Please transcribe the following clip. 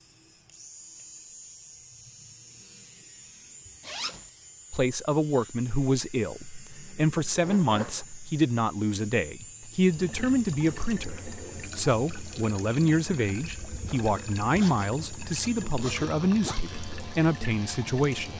Place of a workman who was ill, and for 7 months he did not lose a day. He had determined to be a printer. So, when 11 years of age, he walked 9 miles to see the publisher of a newspaper and obtain a situation.